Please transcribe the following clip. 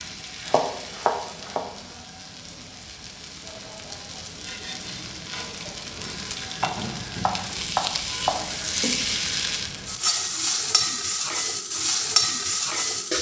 (no speech)